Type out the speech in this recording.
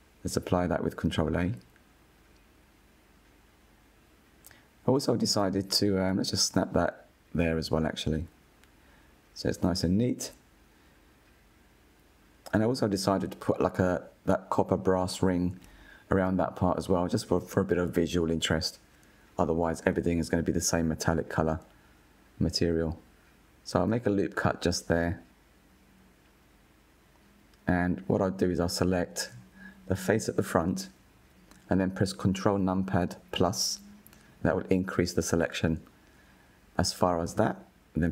Let's apply that with Control A. I also decided to, let's just snap that there as well actually. So it's nice and neat. And I also decided to put like that copper brass ring around that part as well, just for a bit of visual interest. Otherwise everything is going to be the same metallic color material. So I'll make a loop cut just there. And what I'll do is I'll select the face at the front and then press Control numpad plus. That will increase the selection as far as that. And then